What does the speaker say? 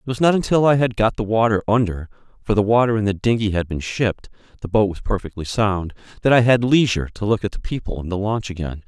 It was not until I had got the water under, for the water in the dinghy had been shipped, the boat was perfectly sound, that I had leisure to look at the people in the launch again.